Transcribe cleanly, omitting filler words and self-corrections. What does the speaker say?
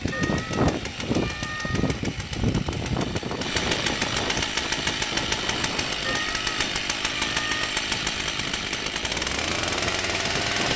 (no speech)